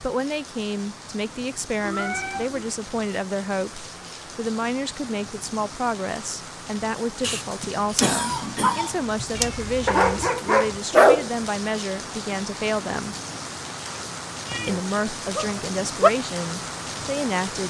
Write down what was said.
But when they came to make the experiment, they were disappointed of their hope, for the miners could make but small progress, and that with difficulty also, insomuch that their provisions, where they distributed them by measure, began to fail them. In the mirth of drink and desperation, they enacted